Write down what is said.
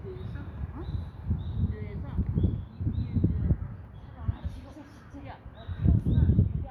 (no speech)